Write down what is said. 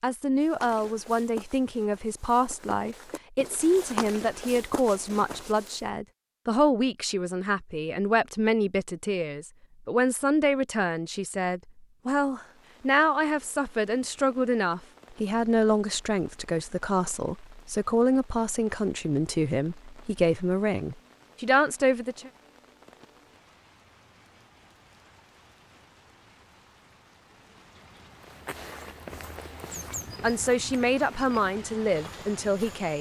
As the new Earl was one day thinking of his past life, it seemed to him that he had caused much bloodshed. The whole week she was unhappy and wept many bitter tears, but when Sunday returned she said, "Well, now I have suffered and struggled enough." He had no longer strength to go to the castle, so calling a passing countryman to him, he gave him a ring. She danced over the chair. And so she made up her mind to live until he came.